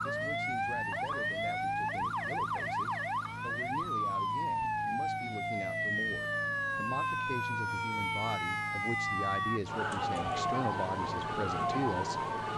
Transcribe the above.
This wood seems rather better than that we took in at Yellow Faces, but we're nearly out again. We must be looking out for more. The modifications of the human body, of which the idea is representing external bodies as present to us,